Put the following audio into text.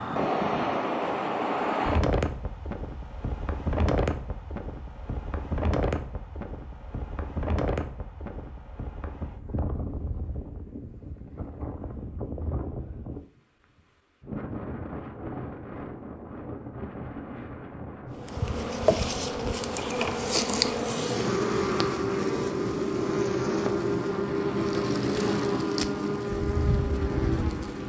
(no speech)